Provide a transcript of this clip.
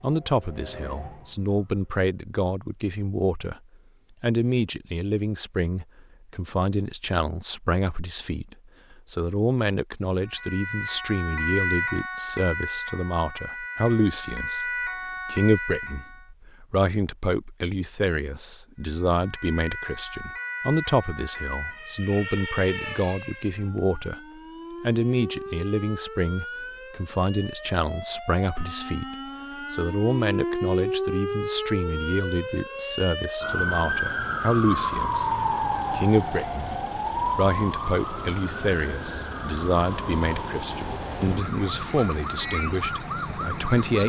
On the top of this hill, St. Alban prayed that God would give him water, and immediately a living spring, confined in its channel, sprang up at his feet, so that all men acknowledged that even the stream had yielded its service to the martyr. How Lucius, king of Britain, writing to Pope Eleutherius, desired to be made a Christian. On the top of this hill, St. Alban prayed that God would give him water, and immediately a living spring, confined in its channel, sprang up at his feet, so that all men acknowledged that even the stream had yielded its service to the martyr. How Lucius, king of Britain, writing to Pope Eleutherius, desired to be made a Christian, and was formally distinguished by 28